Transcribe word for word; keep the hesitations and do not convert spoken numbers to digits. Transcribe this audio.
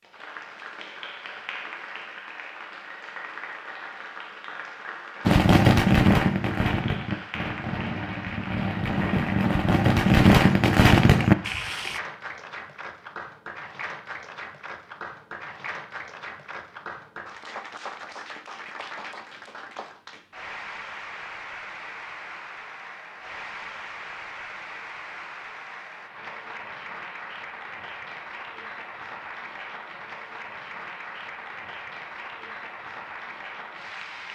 (no speech)